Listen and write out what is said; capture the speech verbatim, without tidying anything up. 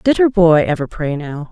Did her boy ever pray now?